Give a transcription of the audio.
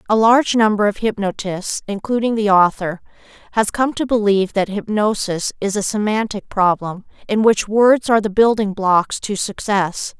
A large number of hypnotists, including the author, has come to believe that hypnosis is a semantic problem in which words are the building blocks to success.